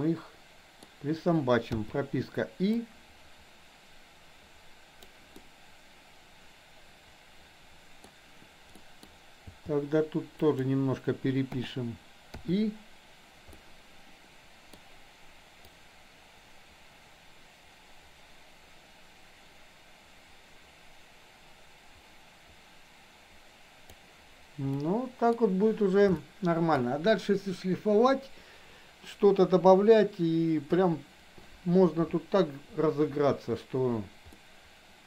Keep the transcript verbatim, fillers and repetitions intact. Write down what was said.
Їх лісом бачимо. Прописка І. Тогда тут тоже немножко перепишем И. Ну, так вот будет уже нормально. А дальше, если шлифовать, что-то добавлять, и прям можно тут так разыграться, что